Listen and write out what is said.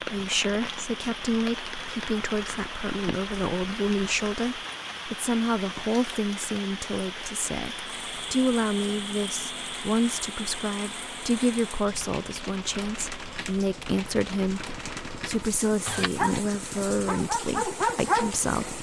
"Are you sure?" said Captain Lake, peeping towards that apartment over the old woman's shoulder. But somehow the whole thing seemed to Lake to say, "Do allow me this once to prescribe. Do give your poor soul this one chance." And Lake answered him superciliously and irreverently, like himself.